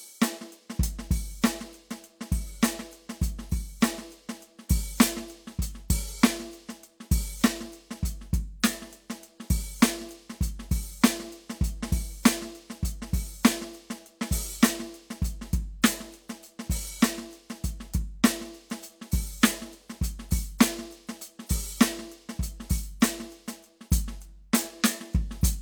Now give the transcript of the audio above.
(no speech)